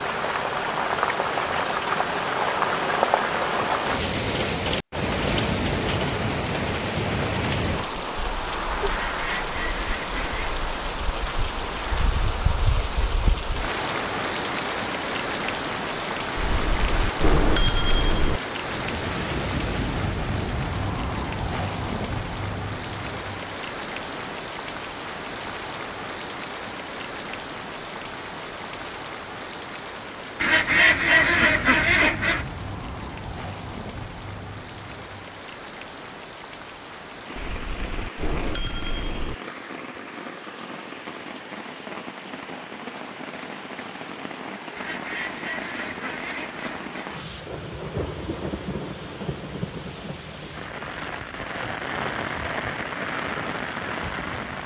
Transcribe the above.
(no speech)